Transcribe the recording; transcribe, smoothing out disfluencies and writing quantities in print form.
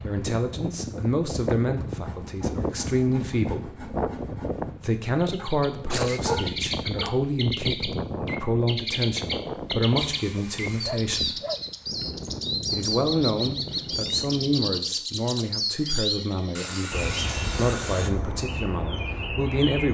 Their intelligence and most of their mental faculties are extremely feeble. They cannot acquire the power of speech and are wholly incapable of prolonged attention, but are much given to imitation. It is well known that some lemurs normally have 2 pairs of mammae on the breast, modified in a particular manner, will be in every